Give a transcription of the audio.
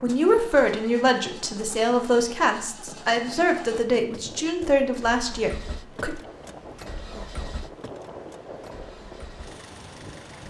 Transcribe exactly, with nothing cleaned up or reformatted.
When you referred in your ledger to the sale of those casts, I observed that the date was June third of last year. Could